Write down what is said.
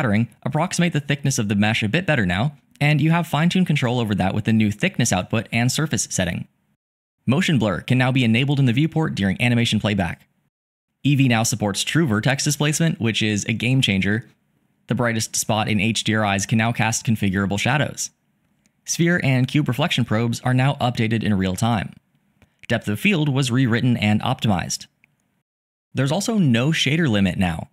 scattering, approximate the thickness of the mesh a bit better now, and you have fine-tuned control over that with the new thickness output and surface setting. Motion blur can now be enabled in the viewport during animation playback. Eevee now supports true vertex displacement, which is a game changer. The brightest spot in HDRIs can now cast configurable shadows. Sphere and cube reflection probes are now updated in real time. Depth of field was rewritten and optimized. There's also no shader limit now,